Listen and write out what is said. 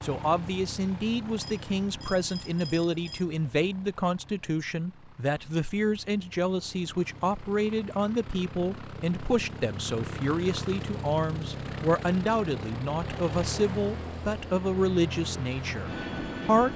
So obvious indeed was the king's present inability to invade the constitution, that the fears and jealousies which operated on the people, and pushed them so furiously to arms, were undoubtedly not of a civil, but of a religious nature.